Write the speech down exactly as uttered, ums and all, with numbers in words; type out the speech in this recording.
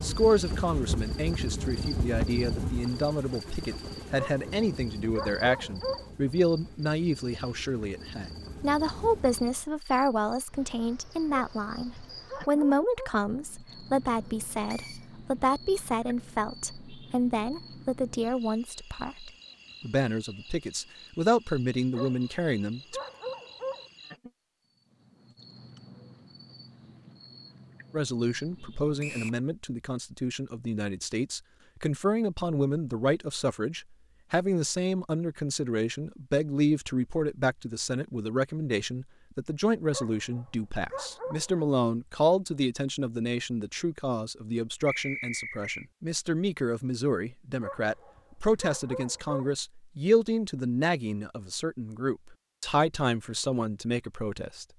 Scores of congressmen anxious to refute the idea that the indomitable Pickett had had anything to do with their action revealed naively how surely it had. Now the whole business of a farewell is contained in that line. When the moment comes, let that be said, let that be said and felt, and then let the dear ones depart. The banners of the pickets, without permitting the women carrying them to resolution proposing an amendment to the Constitution of the United States, conferring upon women the right of suffrage, having the same under consideration, beg leave to report it back to the Senate with a recommendation that the joint resolution do pass. Mister Malone called to the attention of the nation the true cause of the obstruction and suppression. Mister Meeker of Missouri, Democrat, protested against Congress yielding to the nagging of a certain group. It's high time for someone to make a protest.